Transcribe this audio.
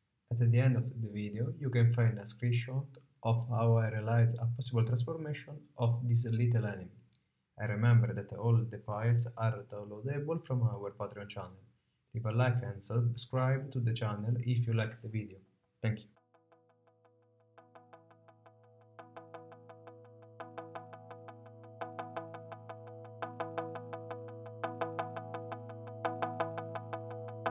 At the end of the video, you can find a screenshot of how I realized a possible transformation of this little enemy. I remember that all the files are downloadable from our Patreon channel. Leave a like and subscribe to the channel if you like the video. Thank you.